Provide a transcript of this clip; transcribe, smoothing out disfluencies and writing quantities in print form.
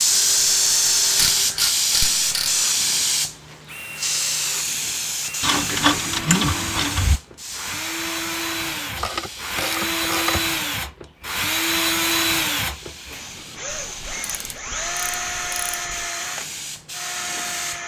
(no speech)